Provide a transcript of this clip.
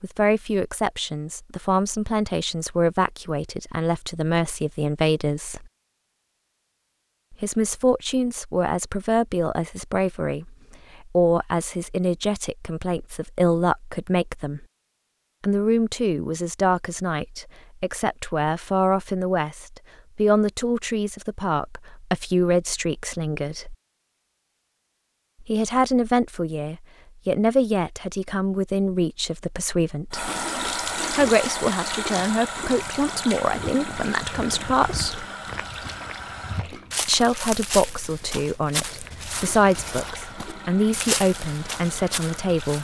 With very few exceptions, the farms and plantations were evacuated and left to the mercy of the invaders. His misfortunes were as proverbial as his bravery, or as his energetic complaints of ill luck could make them. And the room, too, was as dark as night, except where, far off in the west, beyond the tall trees of the park, a few red streaks lingered. He had had an eventful year, yet never yet had he come within reach of the pursuivant. Her Grace will have to turn her coat once more, I think, when that comes to pass. The shelf had a box or two on it, besides books, and these he opened and set on the table.